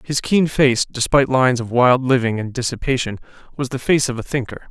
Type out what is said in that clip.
His keen face, despite lines of wild living and dissipation, was the face of a thinker.